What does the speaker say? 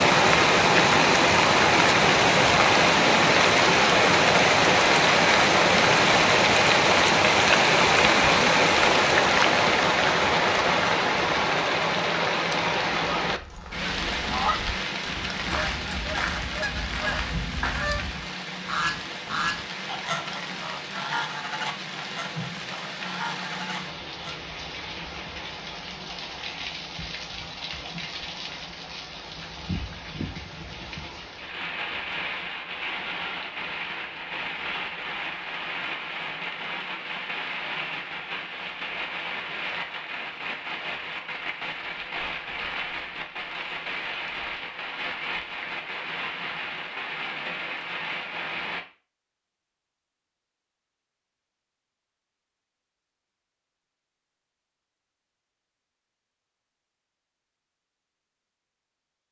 (no speech)